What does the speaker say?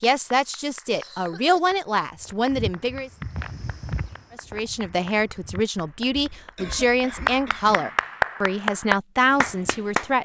Yes, that's just it. A real one at last, one that invigorates restoration of the hair to its original beauty, luxuriance, and color. Has now thousands who were threatened